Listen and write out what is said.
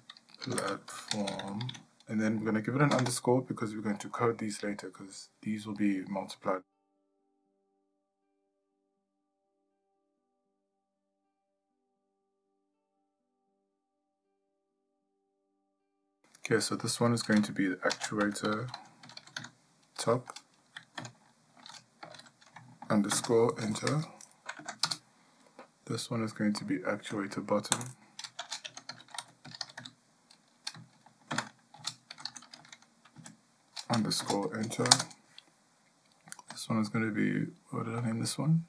platform, and then we're going to give it an underscore because we're going to code these later, because these will be multiplied. Okay, so this one is going to be the actuator top underscore enter. This one is going to be actuator bottom underscore enter. This one is going to be, what did I name this one?